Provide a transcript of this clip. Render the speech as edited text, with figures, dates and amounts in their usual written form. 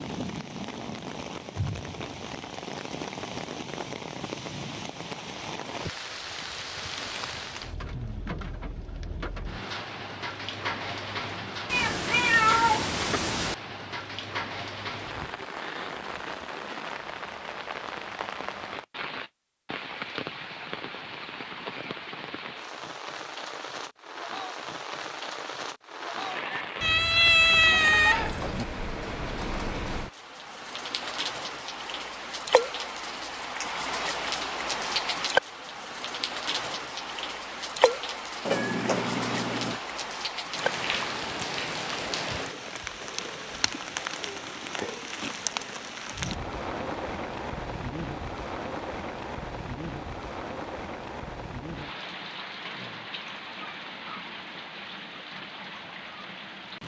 (no speech)